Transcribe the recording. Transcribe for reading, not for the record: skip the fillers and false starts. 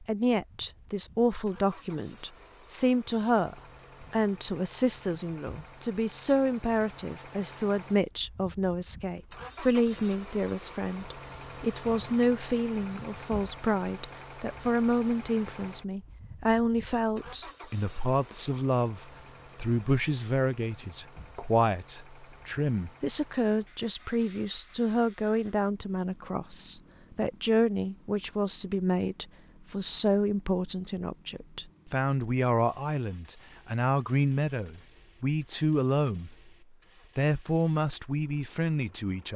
And yet this awful document seemed to her and to her sisters-in-law to be so imperative as to admit of no escape. Believe me, dearest friend, it was no feeling of false pride that for a moment influenced me. I only felt, in the paths of love, through bushes variegated, quiet, trim. This occurred just previous to her going down to Manor Cross, that journey which was to be made for so important an object. Found we are our island and our green meadow, we two alone. Therefore must we be friendly to each